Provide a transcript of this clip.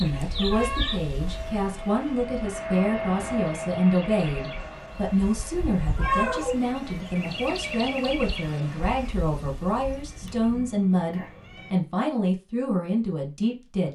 who was the page, cast one look at his fair Graciosa and obeyed. But no sooner had the Duchess mounted than the horse ran away with her and dragged her over briars, stones, and mud, and finally threw her into a deep ditch.